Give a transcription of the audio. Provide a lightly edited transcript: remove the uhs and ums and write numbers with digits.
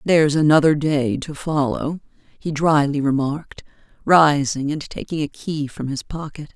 "There's another day to follow," he dryly remarked, rising and taking a key from his pocket.